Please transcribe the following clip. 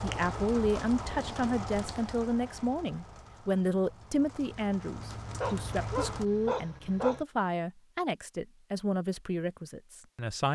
The apple lay untouched on her desk until the next morning, when little Timothy Andrews, who swept the school and kindled the fire, annexed it as one of his prerequisites.